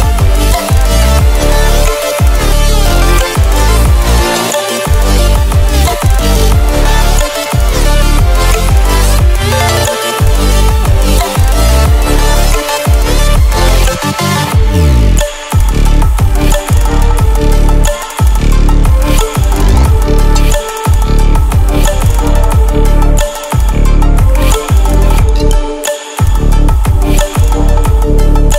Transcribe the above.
(no speech)